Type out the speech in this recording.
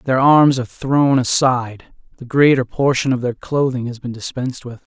Their arms are thrown aside. The greater portion of their clothing has been dispensed with.